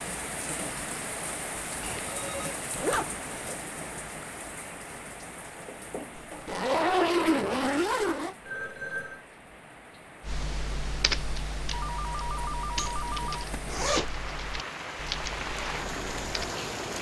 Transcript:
(no speech)